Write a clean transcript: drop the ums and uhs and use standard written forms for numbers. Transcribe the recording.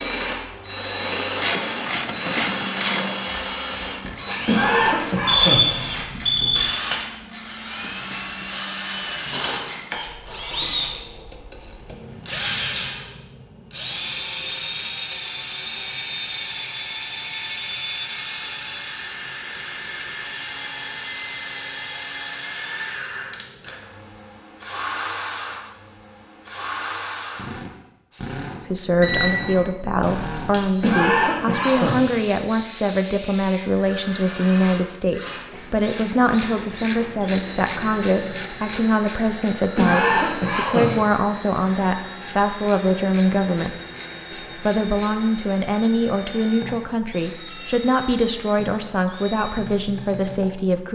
Who served on the field of battle or on the seas. Austria-Hungary at once severed diplomatic relations with the United States, but it was not until December 7th that Congress, acting on the President's advice, declared war also on that vassal of the German government. Whether belonging to an enemy or to a neutral country, should not be destroyed or sunk without provision for the safety of